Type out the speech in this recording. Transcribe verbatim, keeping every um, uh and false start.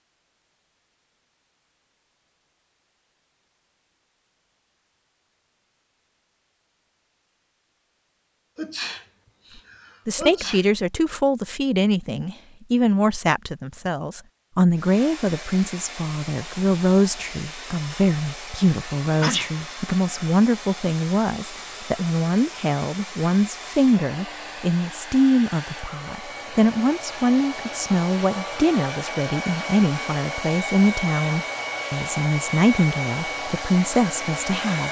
The snake feeders are too full to feed anything, even more sap to themselves. On the grave of the prince's father grew a rose tree, a very beautiful rose tree. But the most wonderful thing was that when one held one's finger in the steam of the pot, then at once one could smell what dinner was ready in any fireplace in the town. And Miss Nightingale, the princess, was to have